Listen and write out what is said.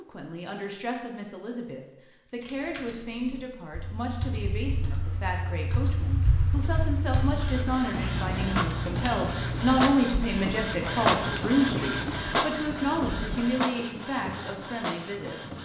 Consequently, under stress of Miss Elizabeth, the carriage was fain to depart, much to the abasement of the fat grey coachman, who felt himself much dishonored in finding he was compelled not only to pay majestic calls to Broome Street, but to acknowledge the humiliating fact of friendly visits.